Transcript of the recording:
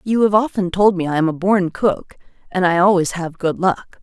You have often told me I am a born cook, and I always have good luck.